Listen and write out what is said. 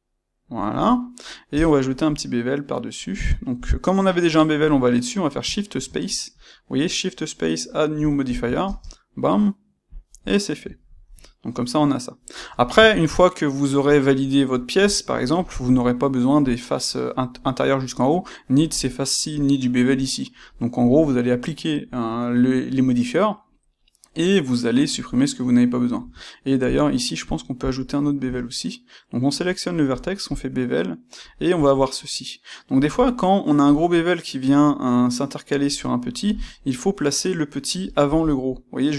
Voilà, et on va ajouter un petit bevel par-dessus. Donc comme on avait déjà un bevel, on va aller dessus, on va faire Shift Space. Vous voyez, Shift Space, Add New Modifier, bam, et c'est fait. Donc comme ça on a ça. Après, une fois que vous aurez validé votre pièce, par exemple, vous n'aurez pas besoin des faces intérieures jusqu'en haut, ni de ces faces-ci, ni du bevel ici. Donc en gros, vous allez appliquer les modifieurs, et vous allez supprimer ce que vous n'avez pas besoin. Et d'ailleurs, ici, je pense qu'on peut ajouter un autre bevel aussi. Donc on sélectionne le vertex, on fait bevel, et on va avoir ceci. Donc des fois, quand on a un gros bevel qui vient s'intercaler sur un petit, il faut placer le petit avant le gros. Vous voyez,